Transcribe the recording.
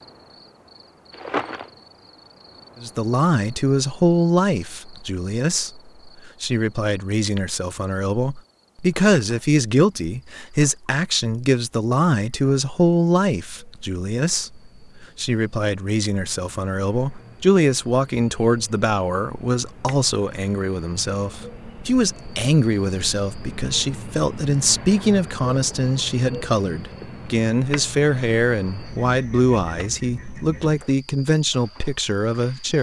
It was the lie to his whole life, Julius, she replied, raising herself on her elbow. Because if he is guilty, his action gives the lie to his whole life, Julius, she replied, raising herself on her elbow. Julius, walking towards the bower, was also angry with himself. She was angry with herself because she felt that in speaking of Coniston she had colored. Again, his fair hair and wide blue eyes, he looked like the conventional picture of a cherub.